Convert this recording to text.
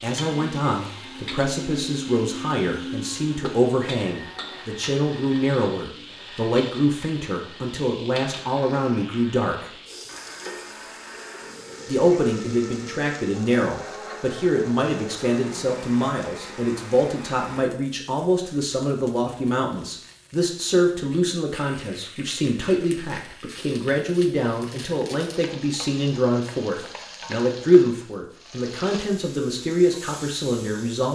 As I went on, the precipices rose higher and seemed to overhang. The channel grew narrower. The light grew fainter until at last all around me grew dark. The opening it had been contracted and narrow, but here it might have expanded itself to miles, and its vaulted top might reach almost to the summit of the lofty mountains. This served to loosen the contents, which seemed tightly packed, but came gradually down until at length they could be seen and drawn forth. Melick drew them forth, and the contents of the mysterious copper cylinder resolved